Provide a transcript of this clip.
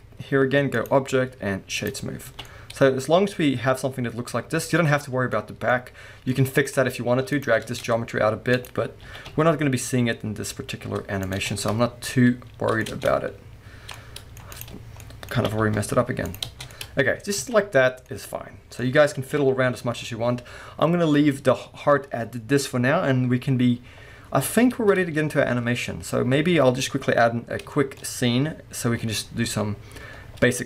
Here again, go Object and Shade Smooth. So as long as we have something that looks like this, you don't have to worry about the back. You can fix that if you wanted to, drag this geometry out a bit, but we're not going to be seeing it in this particular animation, so I'm not too worried about it. Kind of already messed it up again. Okay, just like that is fine. So you guys can fiddle around as much as you want. I'm going to leave the heart at this for now, and we can be... I think we're ready to get into our animation. So maybe I'll just quickly add a quick scene so we can just do some basic